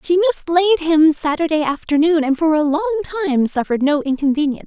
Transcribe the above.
Genius slayed him Saturday afternoon and for a long time suffered no inconvenience.